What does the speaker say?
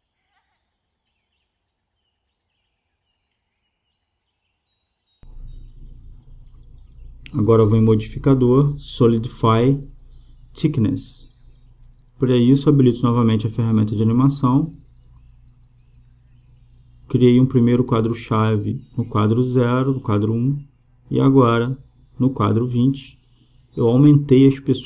Agora eu vou em modificador, Solidify Thickness. Para isso, habilito novamente a ferramenta de animação. Criei um primeiro quadro-chave no quadro 0, no quadro 1, e agora, no quadro 20, eu aumentei a espessura